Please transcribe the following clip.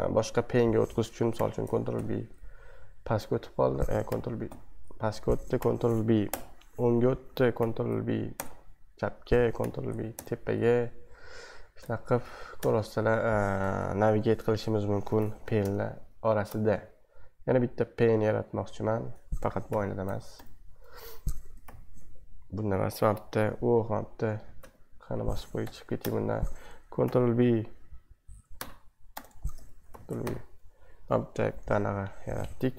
boshqa penga o'tkazish uchun misol uchun Ctrl B pastga o'tib qoldi. Ctrl B pastga o'tdi, Ctrl B o'ngga o'tdi, Ctrl B chapga, Ctrl B tepaga. Shunaqa qilib ko'rasizlar, navigate qilishimiz mumkin penlar orasida. Yana bitta pen yaratmoqchiman, faqat bu oynada emas. Bunda emas, mapda, mapda. Qani bosib qo'yib chiqib ketayim bundan. Ctrl B. Mapda qanaqa yaratdik.